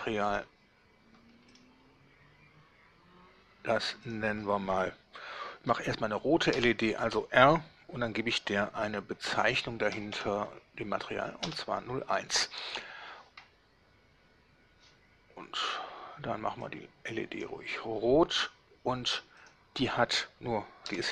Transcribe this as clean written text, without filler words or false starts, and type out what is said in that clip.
Prix on it. Das nennen wir mal. Ich mache erstmal eine rote LED, also R, und dann gebe ich der eine Bezeichnung dahinter, dem Material, und zwar 01. Und dann machen wir die LED ruhig rot, und die ist